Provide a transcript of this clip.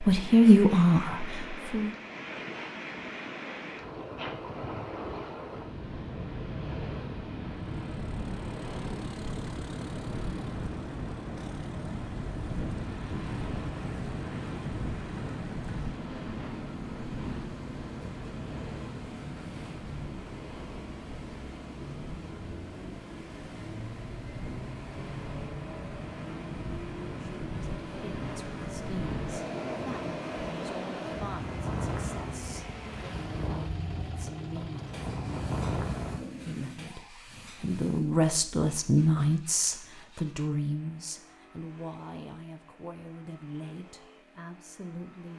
But here you are. The restless nights, the dreams, and why I have quailed of late. Absolutely